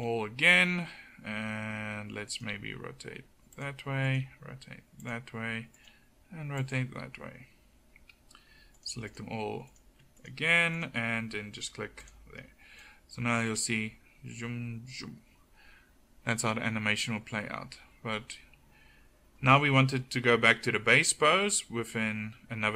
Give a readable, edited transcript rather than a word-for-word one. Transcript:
hole again, and let's maybe rotate that way, rotate that way, and rotate that way. Select them all again, and then just click there. So now you'll see zoom, zoom. That's how the animation will play out. But now we want it to go back to the base pose within another